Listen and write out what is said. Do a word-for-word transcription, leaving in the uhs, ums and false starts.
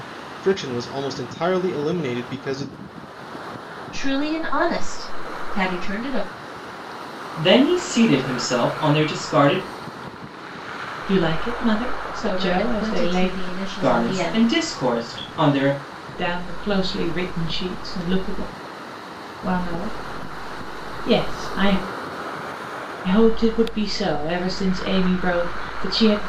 Friction was almost entirely eliminated because of... Truly and honest. Patty turned it up. Then he seated himself on their discarded... You like it, Mother? So Joe, as they lay the initials on the end. And discoursed on their... Down the closely written sheets and look at them. Well, no. Yes, I... I hoped it would be so, ever since Amy wrote that she had